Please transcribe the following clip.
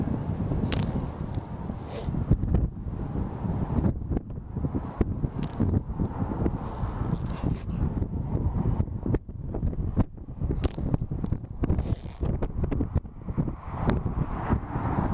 (no speech)